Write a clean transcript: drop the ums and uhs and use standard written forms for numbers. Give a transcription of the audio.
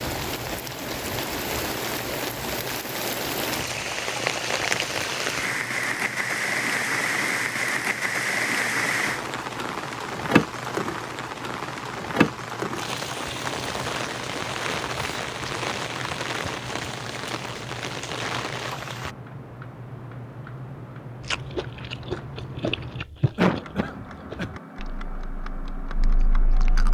(no speech)